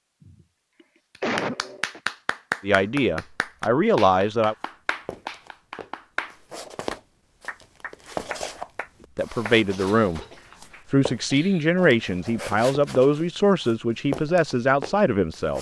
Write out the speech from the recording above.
The idea, I realized that pervaded the room. Through succeeding generations, he piles up those resources which he possesses outside of himself.